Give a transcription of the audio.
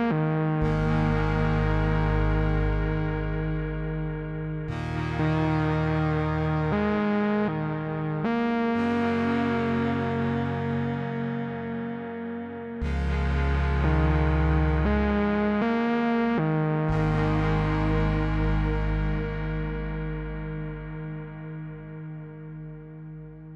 (no speech)